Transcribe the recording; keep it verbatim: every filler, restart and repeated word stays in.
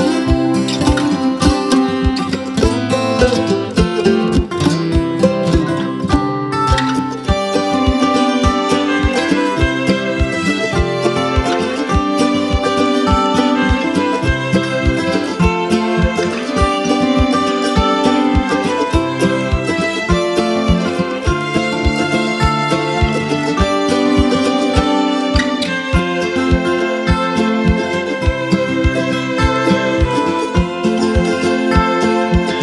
(no speech)